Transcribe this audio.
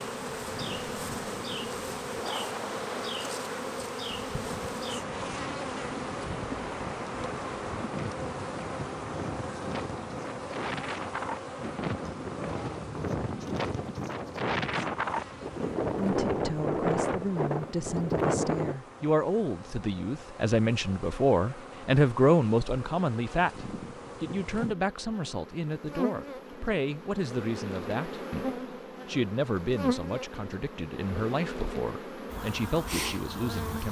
Descended the stair. "You are old," said the youth, as I mentioned before, "and have grown most uncommonly fat. Yet you turned a back somersault in at the door. Pray, what is the reason of that?" She had never been so much contradicted in her life before, and she felt that she was losing her temper.